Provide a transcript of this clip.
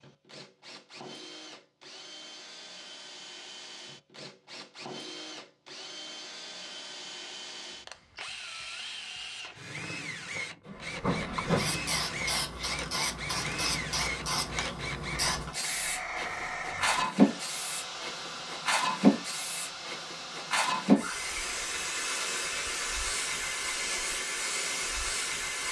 (no speech)